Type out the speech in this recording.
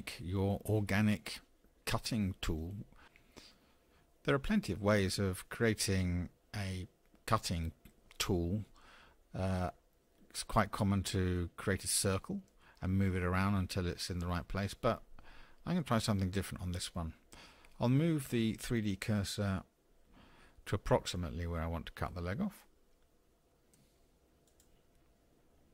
your organic cutting tool. There are plenty of ways of creating a cutting tool. It's quite common to create a circle and move it around until it's in the right place, but I'm going to try something different on this one. I'll move the 3D cursor to approximately where I want to cut the leg off.